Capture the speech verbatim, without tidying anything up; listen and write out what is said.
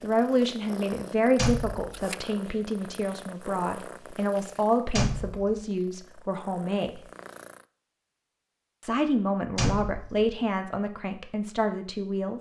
The revolution had made it very difficult to obtain painting materials from abroad, and almost all the paints the boys used were homemade. Exciting moment when Robert laid hands on the crank and started the two wheels.